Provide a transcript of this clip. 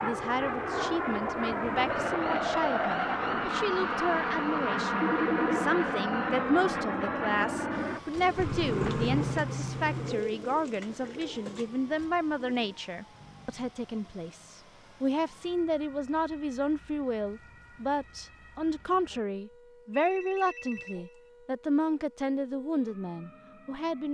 This height of achievement made Rebecca somewhat shy of him, but she looked her admiration, something that most of the class would never do with the unsatisfactory gargons of vision given them by Mother Nature. What had taken place? We have seen that it was not of his own free will, but, on the contrary, very reluctantly, that the monk attended the wounded man, who had been